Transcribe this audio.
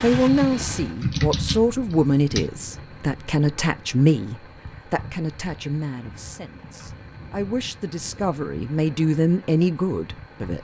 They will now see what sort of woman it is that can attach me, that can attach a man of sense. I wish the discovery may do them any good, Bevette.